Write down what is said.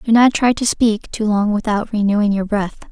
Do not try to speak too long without renewing your breath.